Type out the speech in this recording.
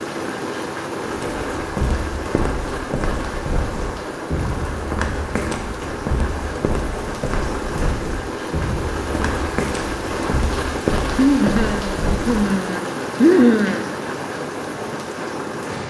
(no speech)